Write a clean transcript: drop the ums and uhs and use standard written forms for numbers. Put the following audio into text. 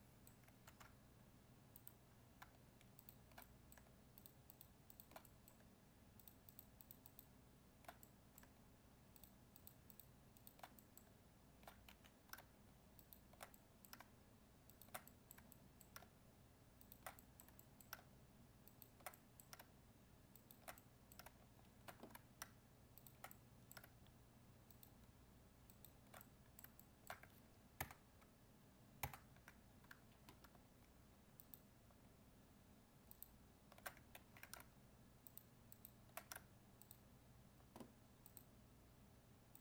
(no speech)